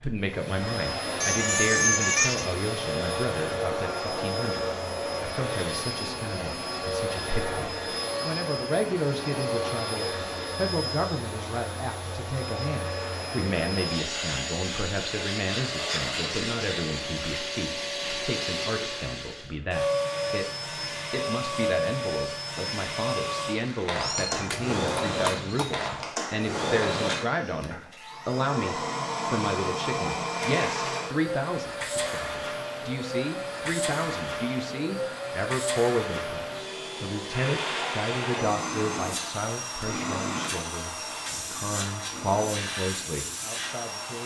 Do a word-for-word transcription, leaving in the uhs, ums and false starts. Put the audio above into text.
Couldn't make up my mind. I didn't dare even to tell Alyosha, my brother, about that fifteen hundred. I've come here with such a scandal and such a pitfall. Whenever the regulars get into trouble, the federal government is rather apt to take a hand. Every man may be a scoundrel, and perhaps every man is a scoundrel, but not everyone can be a thief. It takes an arch-scoundrel to be that. It... it must be that envelope of my father's, the envelope that contained the three thousand rubles. And if there is inscribed on it, allow me, for my little chicken. Yes, three thousand. Do you see? three thousand. Do you see? Ever forward with him. The lieutenant guided the doctor by silent pressure on his shoulder, Carnes following closely. Outside the